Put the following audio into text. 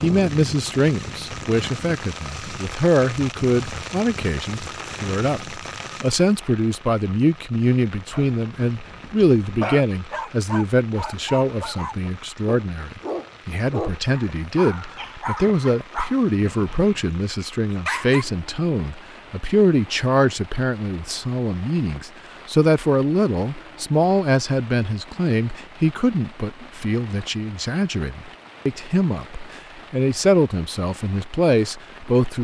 He met Mrs. Stringham's, which affected him. With her he could, on occasion, flirt up, a sense produced by the mute communion between them, and really the beginning, as the event was to show of something extraordinary. He hadn't pretended he did, but there was a purity of reproach in Mrs. Stringham's face and tone, a purity charged apparently with solemn meanings, so that for a little, small as had been his claim, he couldn't but feel that she exaggerated, picked him up, and he settled himself in his place, both through